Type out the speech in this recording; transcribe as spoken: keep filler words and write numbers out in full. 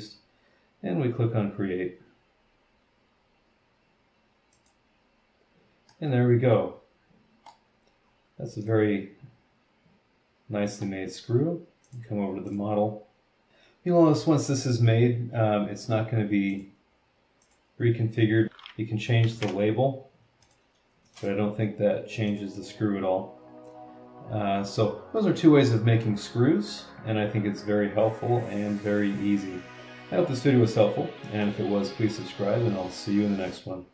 and we click on create. And there we go. That's a very nicely made screw. Come over to the model. You'll notice once this is made, um, it's not going to be reconfigured. You can change the label, but I don't think that changes the screw at all. Uh, so those are two ways of making screws, and I think it's very helpful and very easy. I hope this video was helpful, and if it was, please subscribe, and I'll see you in the next one.